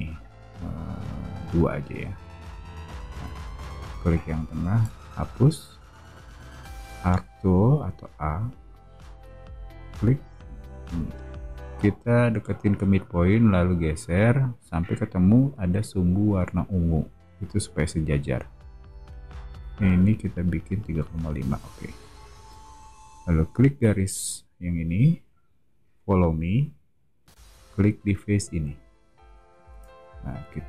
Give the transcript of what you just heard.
2 aja ya. Klik yang tengah, hapus Art Tool atau A, klik, kita deketin ke midpoint lalu geser sampai ketemu ada sumbu warna ungu, itu supaya sejajar. Ini kita bikin 3,5. Oke. Lalu klik garis yang ini, follow me, klik di face ini. Nah, kita